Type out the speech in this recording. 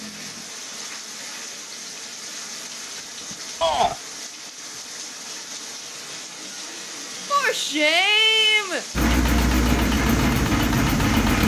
Oh! For shame!